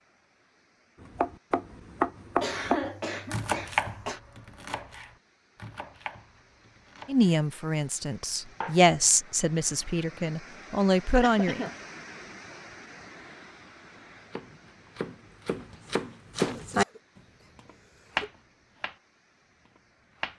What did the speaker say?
Uranium, for instance. Yes, said Mrs. Peterkin, only put on your...